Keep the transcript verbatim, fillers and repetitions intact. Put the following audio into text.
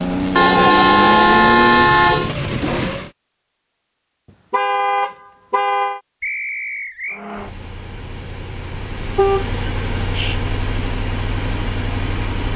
(no speech)